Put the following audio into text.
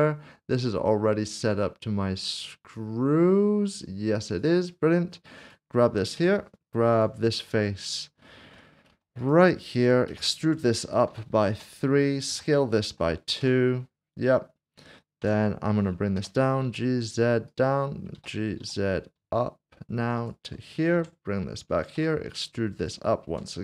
This is already set up to my screws. Yes, it is. Brilliant. Grab this here. Grab this face right here. Extrude this up by 3. Scale this by 2. Yep. Then I'm going to bring this down. GZ down. GZ up. Now to here. Bring this back here. Extrude this up once again.